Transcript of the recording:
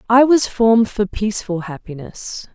I was formed for peaceful happiness.